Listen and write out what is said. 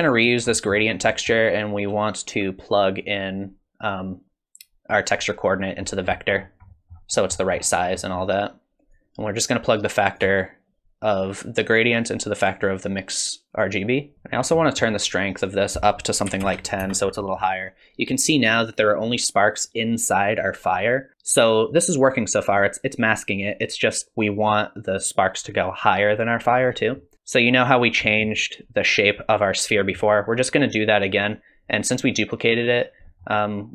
going to reuse this gradient texture, and we want to plug in our texture coordinate into the vector so it's the right size and all that. And we're just going to plug the factor of the gradient into the factor of the mix RGB. I also want to turn the strength of this up to something like 10, so it's a little higher. You can see now that there are only sparks inside our fire. So this is working so far. It's masking it. It's just we want the sparks to go higher than our fire too. So you know how we changed the shape of our sphere before? We're just going to do that again. And since we duplicated it,